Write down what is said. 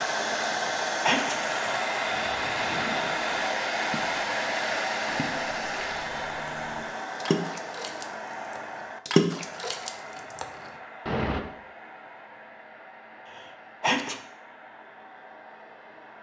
(no speech)